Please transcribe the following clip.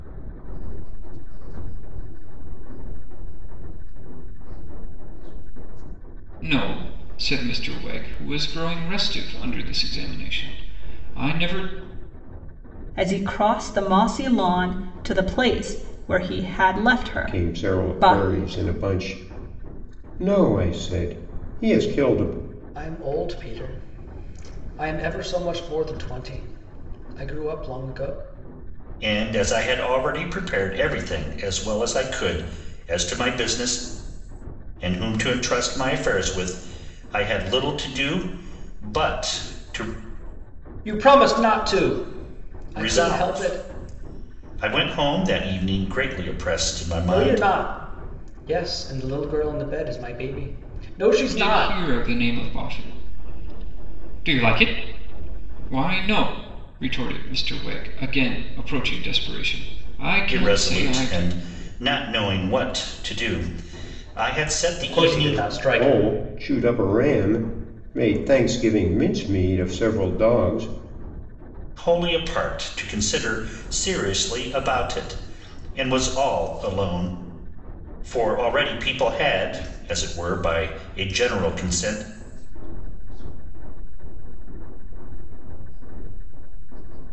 "No," said Mr. Wegg, who was growing restive under this examination. "I never—" As he crossed the mossy lawn to the place where he had left her, came several queries in a bunch. "No," I said. "He has killed him." "I am old, Peter. I am ever so much more than 20. I grew up long ago." And as I had already prepared everything as well as I could as to my business and whom to entrust my affairs with, I had little to do but to... "You promised not to." "I couldn't help it." I went home that evening greatly oppressed in my mind. "No, you're not." "Yes, and the little girl in the bed is my baby." "No, she's not." "You hear of the name of Boffin. Do you like it?" "Why, no," retorted Mr. Wegg, again approaching desperation. "I cannot say I do." And not knowing what to do, I had set the evening... Cole chewed up a ram, made Thanksgiving mincemeat of several dogs, wholly apart to consider seriously about it, and was all alone. For already people had, as it were, by a general consent,